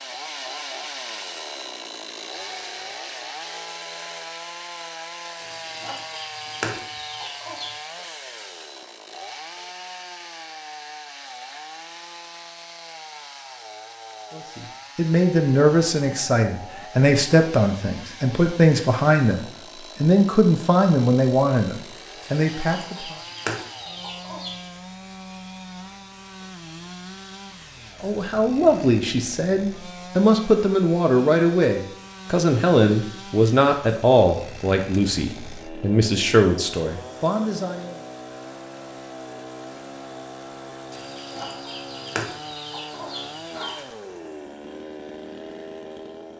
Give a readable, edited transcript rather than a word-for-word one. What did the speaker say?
It made them nervous and excited, and they stepped on things and put things behind them, and then couldn't find them when they wanted them, and they packed the pot. "Oh, how lovely," she said. "I must put them in water right away." Cousin Helen was not at all like Lucy in Mrs. Sherwood's story. Fond as I am.